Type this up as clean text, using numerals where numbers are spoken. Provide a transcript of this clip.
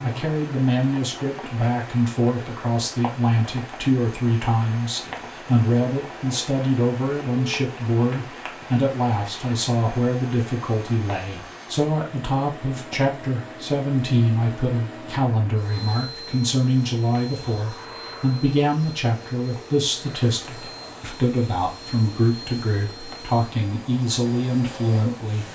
I carried the manuscript back and forth across the Atlantic 2 or 3 times, and read it and studied over it on shipboard, and at last I saw where the difficulty lay. So at the top of chapter 17 I put a calendar remark concerning July the 4th, and began the chapter with this statistic, drifted about from group to group, talking easily and fluently